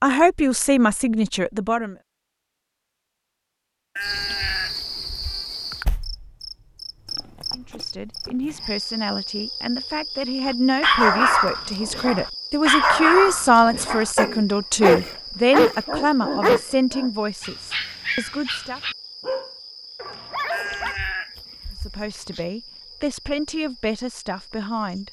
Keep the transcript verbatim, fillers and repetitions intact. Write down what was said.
I hope you'll see my signature at the bottom. Interested in his personality and the fact that he had no previous work to his credit. There was a curious silence for a second or two, then a clamour of assenting voices. There's good stuff. Supposed to be. There's plenty of better stuff behind.